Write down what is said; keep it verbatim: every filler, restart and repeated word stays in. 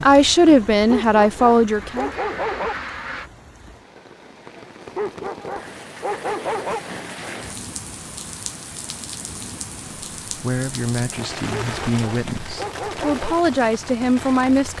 I should have been, had I followed your cat. Where of your majesty has been a witness. To apologize to him for my misconduct.